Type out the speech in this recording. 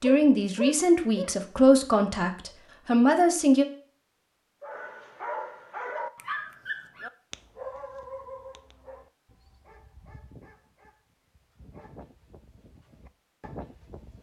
During these recent weeks of close contact, her mother's singular